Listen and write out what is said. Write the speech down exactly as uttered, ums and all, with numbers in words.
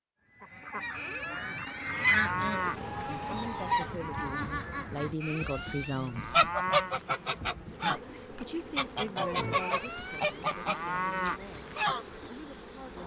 Lady in Godfrey's arms. Could you see a big red ball?